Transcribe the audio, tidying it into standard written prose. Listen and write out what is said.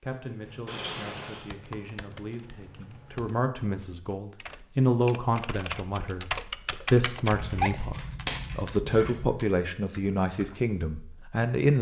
Captain Mitchell snatched at the occasion of leave-taking to remark to Mrs. Gold, in a low confidential mutter, "This marks an epoch of the total population of the United Kingdom, and in